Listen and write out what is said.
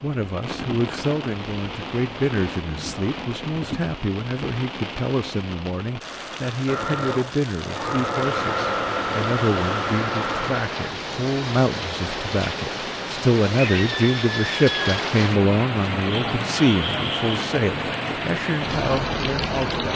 One of us, who excelled in going to great dinners in his sleep, was most happy whenever he could tell us in the morning that he attended a dinner of 3 courses. Another one dreamed of tobacco, whole mountains of tobacco. Still another dreamed of a ship that came along on the open sea and in full sail. Eschenthal, near Alta.